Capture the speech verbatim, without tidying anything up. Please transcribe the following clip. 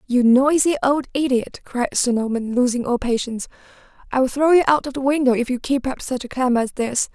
"You noisy old idiot," cried Sir Norman, losing all patience. "I will throw you out of the window if you keep up such a clamour as this.